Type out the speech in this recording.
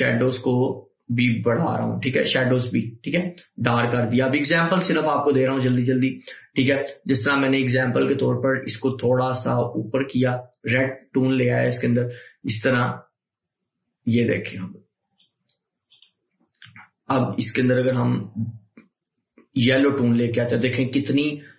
Shadows को भी बढ़ा रहा हूं, ठीक है, शेडोज भी, ठीक है, डार्क कर दिया। अब एग्जांपल सिर्फ आपको दे रहा हूं जल्दी जल्दी, ठीक है। जिस तरह मैंने एग्जांपल के तौर पर इसको थोड़ा सा ऊपर किया, रेड टोन ले आया इसके अंदर, इस तरह ये देखें। अब इसके अंदर अगर हम येलो टोन लेके आते हैं, देखें कितनी